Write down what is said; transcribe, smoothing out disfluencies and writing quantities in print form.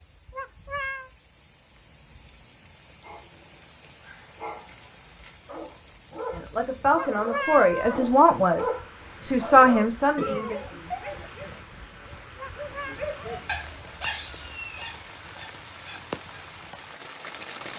Like a falcon on the quarry, as his wont was. Who saw him, some deemed it.